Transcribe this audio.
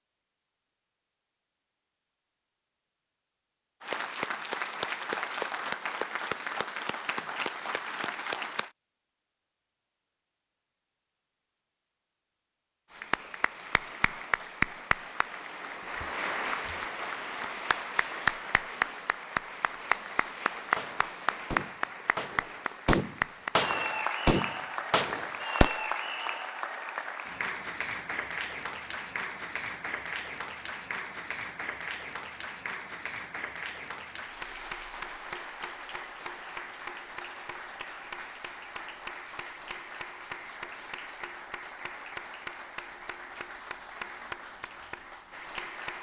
(no speech)